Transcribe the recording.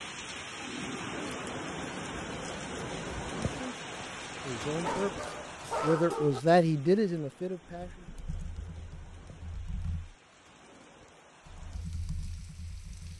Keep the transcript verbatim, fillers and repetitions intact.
His own purpose. Whether it was that he did it in a fit of passion.